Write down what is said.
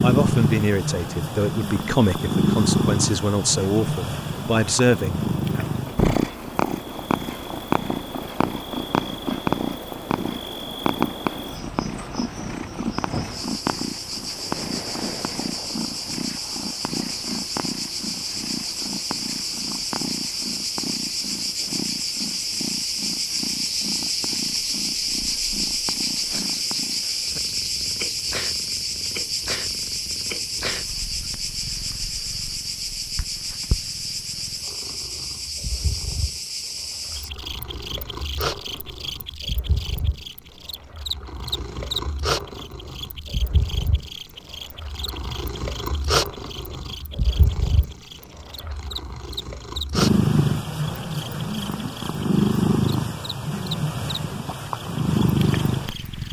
I've often been irritated, though it would be comic if the consequences were not so awful, by observing